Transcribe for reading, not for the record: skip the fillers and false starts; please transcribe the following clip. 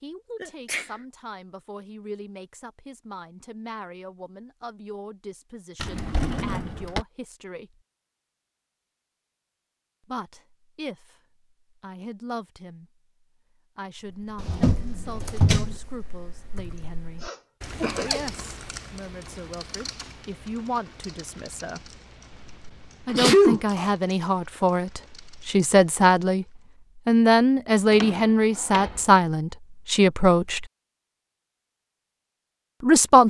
He will take some time before he really makes up his mind to marry a woman of your disposition and your history. But if I had loved him, I should not have consulted your scruples, Lady Henry. Yes, murmured Sir Wilfrid, if you want to dismiss her. I don't think I have any heart for it, she said sadly. And then, as Lady Henry sat silent, she approached. Responsible